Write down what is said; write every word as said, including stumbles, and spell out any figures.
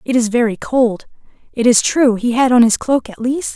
It is very cold. It is true he had on his cloak at least.